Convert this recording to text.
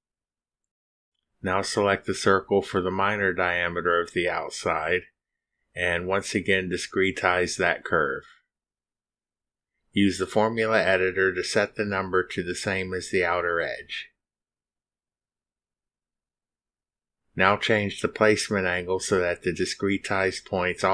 Now select the circle for the minor diameter of the outside, and once again discretize that curve. Use the formula editor to set the number to the same as the outer edge. Now change the placement angle so that the discretized points